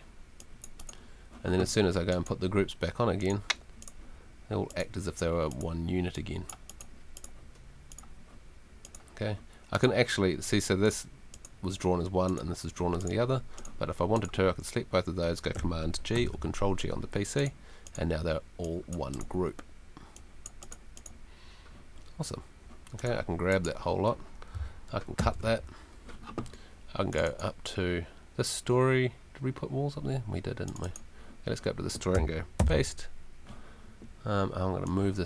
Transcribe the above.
And then as soon as I go and put the groups back on again, they will act as if they were one unit again. Okay, I can actually see, so this was drawn as one and this is drawn as the other, but if I wanted to I could select both of those, go Command G or Control G on the PC, and now they're all one group. Awesome. Okay, I can grab that whole lot, I can cut that, I can go up to this story. Did we put walls up there? We did, didn't we? Okay, let's go up to the story and go paste. I'm going to move this